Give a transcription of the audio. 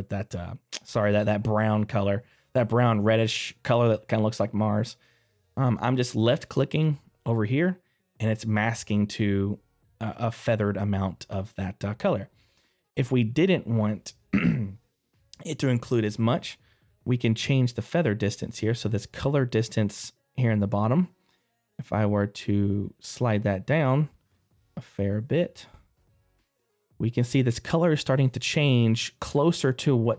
that brown color, that brown reddish color that kind of looks like Mars. I'm just left clicking over here and it's masking to a feathered amount of that color. If we didn't want it to include as much, we can change the feather distance here. So this color distance here in the bottom, if I were to slide that down a fair bit, we can see this color is starting to change closer to what